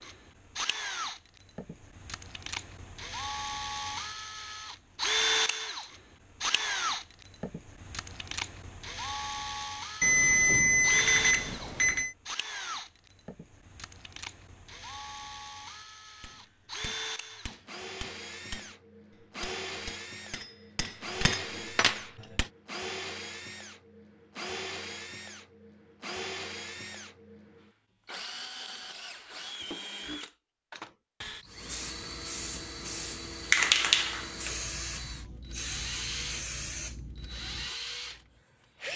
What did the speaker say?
(no speech)